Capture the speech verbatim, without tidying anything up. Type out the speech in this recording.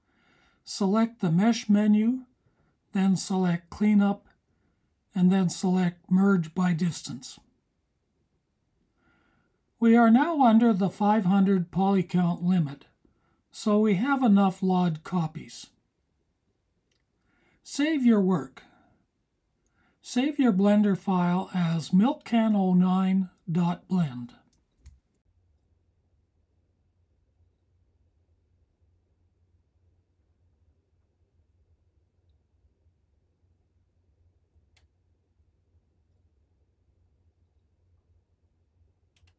Select the Mesh menu, then select Cleanup, and then select Merge by Distance. We are now under the five hundred poly count limit, so we have enough L O D copies. Save your work. Save your Blender file as milkcan oh nine dot blend.